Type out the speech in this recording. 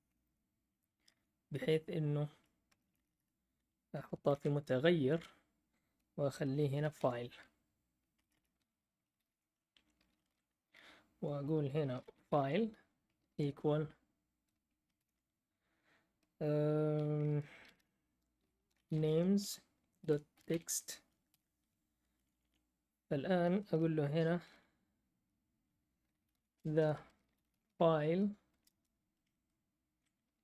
بحيث انه احطها في متغير واخليه هنا فايل، واقول هنا فايل equal names.text. الآن أقول له هنا the file